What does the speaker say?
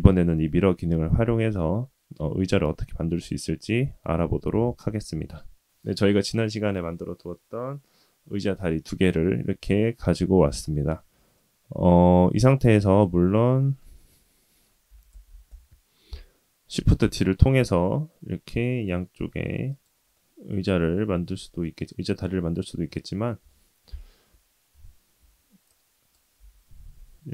이번에는 이 미러 기능을 활용해서 의자를 어떻게 만들 수 있을지 알아보도록 하겠습니다. 네, 저희가 지난 시간에 만들어 두었던 의자 다리 2개를 이렇게 가지고 왔습니다. 이 상태에서 물론 Shift D를 통해서 이렇게 양쪽에 의자를 만들 수도 있겠지, 의자 다리를 만들 수도 있겠지만